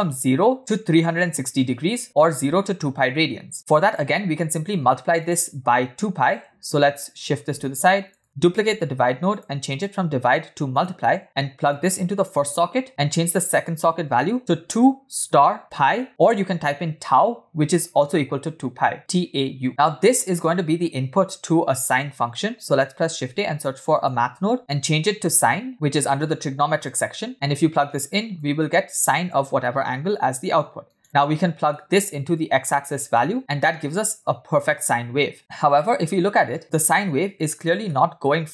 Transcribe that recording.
from 0 to 360 degrees or 0 to 2 pi radians. For that, again, we can simply multiply this by 2 pi. So let's shift this to the side, duplicate the divide node and change it from divide to multiply, and plug this into the first socket and change the second socket value to 2 star pi, or you can type in tau, which is also equal to 2 pi, TAU. Now this is going to be the input to a sine function. So let's press Shift A and search for a math node and change it to sine, which is under the trigonometric section. And if you plug this in, we will get sine of whatever angle as the output. Now we can plug this into the x-axis value and that gives us a perfect sine wave. However, if you look at it, the sine wave is clearly not going